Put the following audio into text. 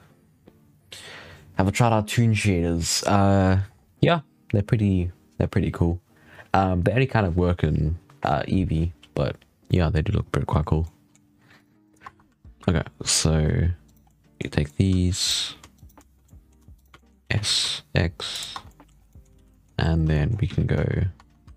Have I tried our toon shaders? Yeah, they're pretty cool. They only kind of work in Eevee, but yeah, they do look quite cool. Okay, so you take these S, X, and then we can go